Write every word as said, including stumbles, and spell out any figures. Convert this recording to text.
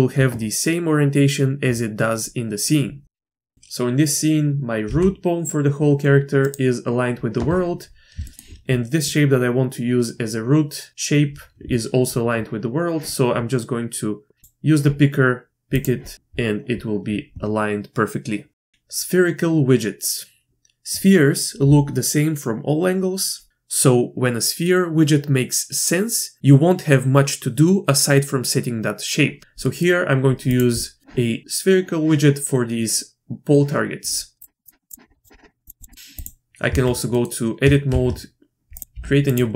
will have the same orientation as it does in the scene. So in this scene, my root pawn for the whole character is aligned with the world, and this shape that I want to use as a root shape is also aligned with the world, so I'm just going to use the picker, pick it, and it will be aligned perfectly. Spherical widgets. Spheres look the same from all angles, so when a sphere widget makes sense, you won't have much to do aside from setting that shape. So here I'm going to use a spherical widget for these ball targets. I can also go to edit mode, create a new